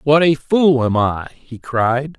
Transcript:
"What a fool am I!" he cried.